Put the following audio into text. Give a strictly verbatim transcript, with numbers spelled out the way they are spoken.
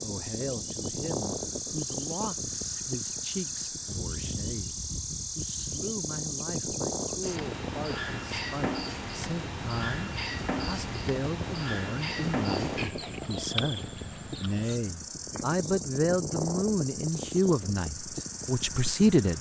Oh hail to him whose locks his cheeks foreshade, who slew my life by cruel heart and spite, sent I, hast veiled the morn in night, who said, nay, I but veiled the moon in hue of night, which preceded it